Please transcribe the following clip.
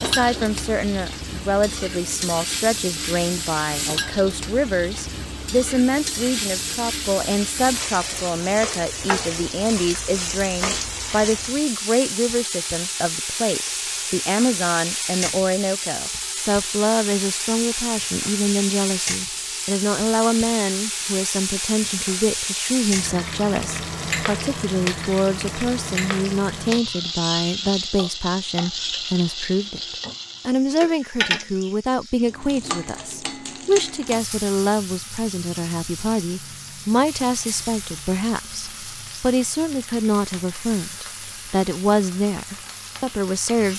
Aside from certain relatively small stretches drained by coast rivers, this immense region of tropical and subtropical America east of the Andes is drained by the three great river systems of the plate, the Amazon and the Orinoco. Self-love is a stronger passion even than jealousy. It does not allow a man who has some pretension to wit to shew himself jealous, particularly towards a person who is not tainted by that base passion and has proved it. An observing critic who, without being acquainted with us, wished to guess whether love was present at our happy party, might have suspected, perhaps, but he certainly could not have affirmed, that it was there. Supper was served